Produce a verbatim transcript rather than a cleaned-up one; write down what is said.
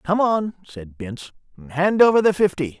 "Come on," said Bince. "Hand over the fifty."